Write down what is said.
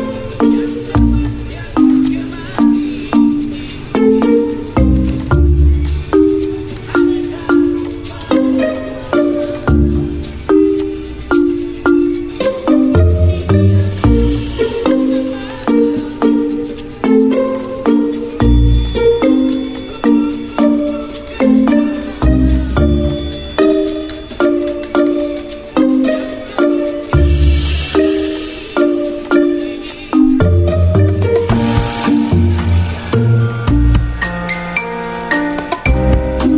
(no speech)